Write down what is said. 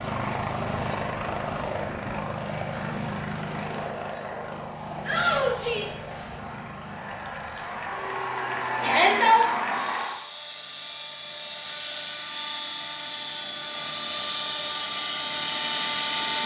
Oh, jeez. Enzo?